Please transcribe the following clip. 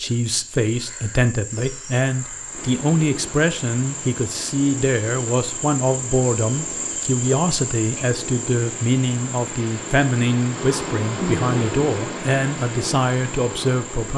Chief's face attentively, and the only expression he could see there was one of boredom, curiosity as to the meaning of the feminine whispering behind the door, and a desire to observe propriety.